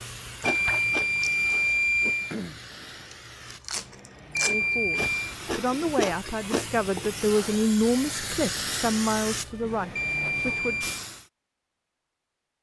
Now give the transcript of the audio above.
But on the way up I discovered that there was an enormous cliff some miles to the right, which would